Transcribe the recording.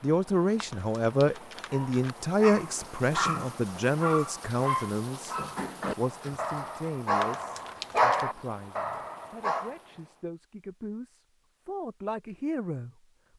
The alteration, however, in the entire expression of the general's countenance was instantaneous and surprising. But Register Skigaboos fought like a hero,